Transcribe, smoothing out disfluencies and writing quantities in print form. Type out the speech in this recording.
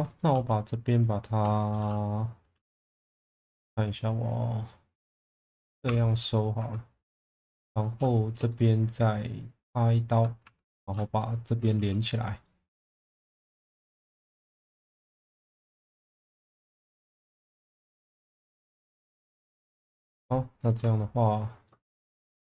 那我把这边把它看一下，我这样收好了，然后这边再插一刀，然后把这边连起来。好，那这样的话，